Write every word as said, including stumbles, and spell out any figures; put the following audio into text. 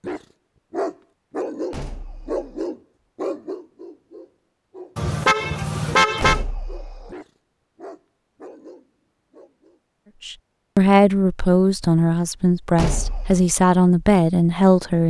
Her head reposed on her husband's breast as he sat on the bed and held her